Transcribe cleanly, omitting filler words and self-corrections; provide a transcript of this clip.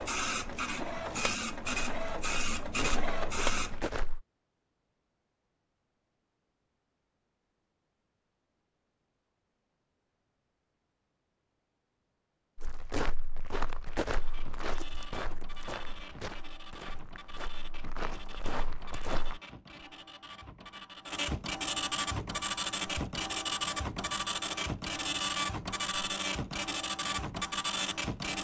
(no speech)